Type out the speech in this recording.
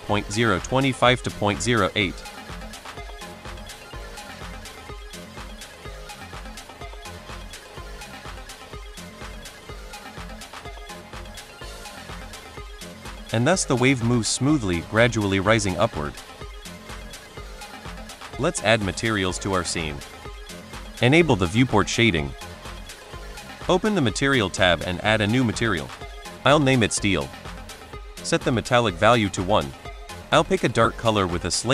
0.025 to 0.08. And thus the wave moves smoothly, gradually rising upward. Let's add materials to our scene. Enable the viewport shading. Open the Material tab and add a new material. I'll name it Steel. Set the metallic value to 1. I'll pick a dark color with a slate